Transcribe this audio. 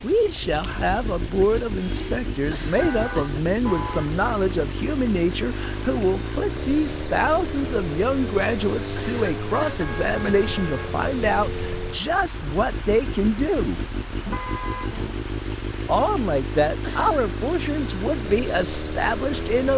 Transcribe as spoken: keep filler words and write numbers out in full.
We shall have a board of inspectors made up of men with some knowledge of human nature who will put these thousands of young graduates through a cross-examination to find out just what they can do. On like that, our fortunes would be established in a